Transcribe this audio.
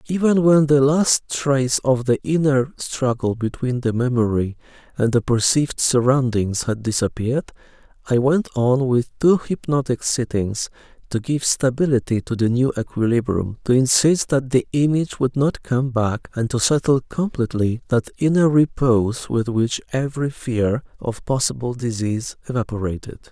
Even when the last trace of the inner struggle between the memory and the perceived surroundings had disappeared, I went on with 2 hypnotic sittings to give stability to the new equilibrium, to insist that the image would not come back, and to settle completely that inner repose with which every fear of possible disease evaporated.